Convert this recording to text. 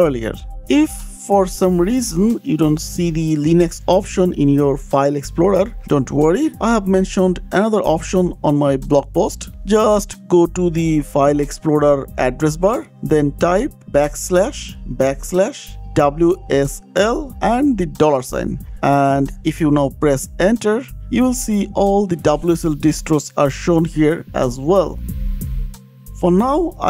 earlier. If for some reason you don't see the Linux option in your file explorer, don't worry, I have mentioned another option on my blog post. Just go to the file explorer address bar, then type //WSL and the $sign. And if you now press enter, you will see all the WSL distros are shown here as well. For now,